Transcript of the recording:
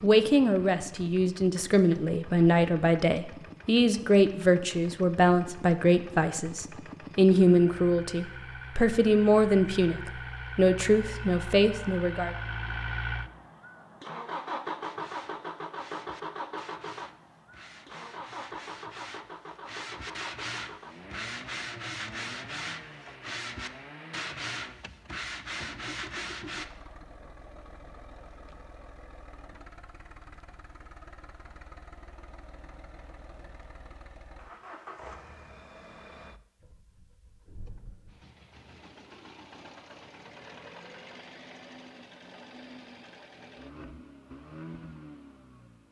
Waking or rest he used indiscriminately by night or by day. These great virtues were balanced by great vices. Inhuman cruelty, perfidy more than punic, no truth, no faith, no regard.